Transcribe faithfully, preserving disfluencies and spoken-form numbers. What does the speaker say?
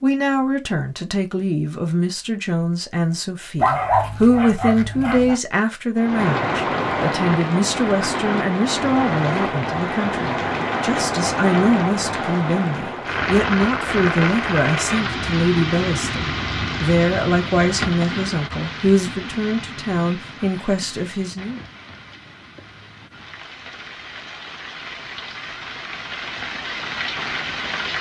We now return to take leave of Mister Jones and Sophia, who within two days after their marriage attended Mister Western and Mister Allworthy into the country. Justice I know must condemn me, yet not for the letter I sent to Lady Bellaston. There likewise he met his uncle, who is returned to town in quest of his news.